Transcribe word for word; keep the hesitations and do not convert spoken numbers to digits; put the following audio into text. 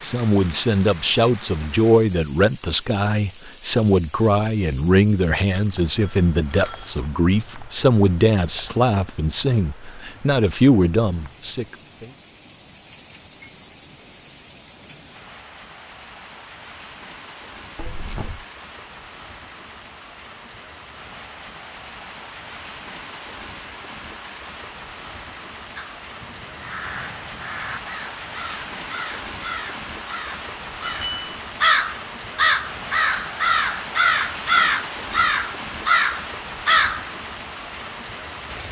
Some would send up shouts of joy that rent the sky. Some would cry and wring their hands as if in the depths of grief. Some would dance, laugh, and sing. Not a few were dumb, sick, faint.